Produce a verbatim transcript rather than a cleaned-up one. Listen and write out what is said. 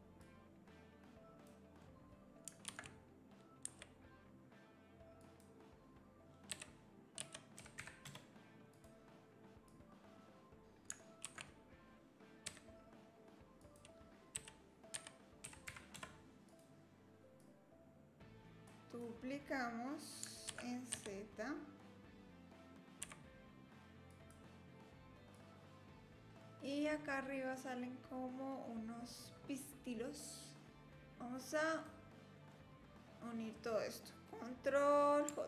Duplicamos en Z. Y acá arriba salen como unos pistilos. Vamos a unir todo esto. Control J.